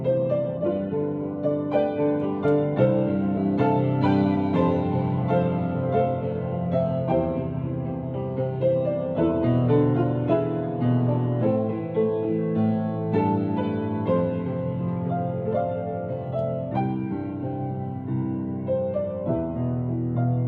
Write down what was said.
(no speech)